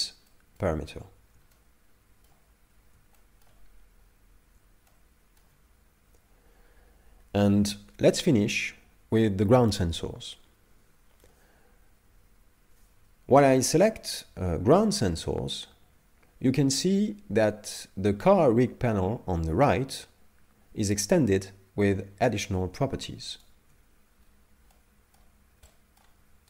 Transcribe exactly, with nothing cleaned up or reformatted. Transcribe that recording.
parameter. And let's finish with the ground sensors. When I select uh, ground sensors, you can see that the car rig panel on the right is extended with additional properties.